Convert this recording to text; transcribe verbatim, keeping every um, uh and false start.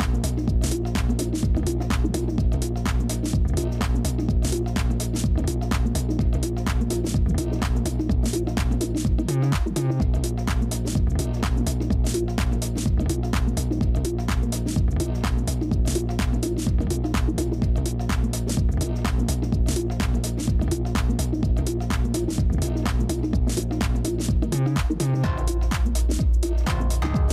(no speech)